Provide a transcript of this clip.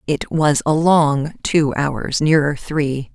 It was a long 2 hours, nearer 3.